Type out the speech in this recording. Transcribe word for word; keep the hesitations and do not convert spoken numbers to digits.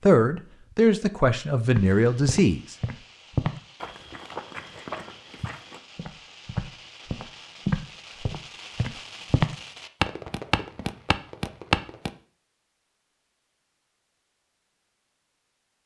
Third, there's the question of venereal disease.